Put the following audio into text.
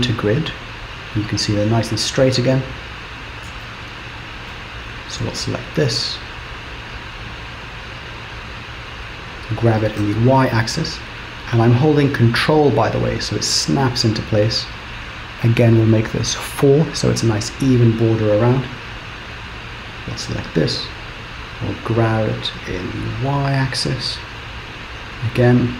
to grid. You can see they're nice and straight again. So we'll select this, grab it in the Y-axis, and I'm holding Control, by the way, so it snaps into place. Again, we'll make this 4, so it's a nice even border around. We'll select this, we'll grab it in the Y-axis. Again,